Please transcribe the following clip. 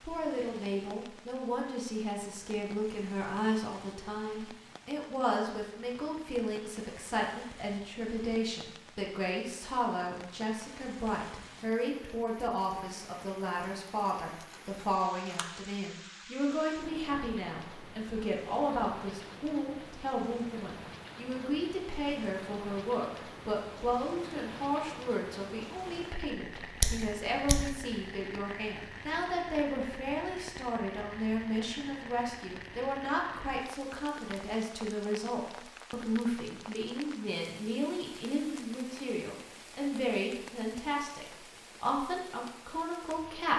Poor little Mabel. No wonder she has a scared look in her eyes all the time. It was with mingled feelings of excitement and trepidation that Grace Harlow and Jessica Bright hurried toward the office of the latter's father the following afternoon. You are going to be happy now, and forget all about this cruel, terrible woman. You agreed to pay her for her work, but blows and harsh words are the only payment she has ever received at your hand. Now that they were fairly started on their mission of rescue, they were not quite so confident as to the result. Of roofing, leading men nearly immaterial and very fantastic, often a conical cap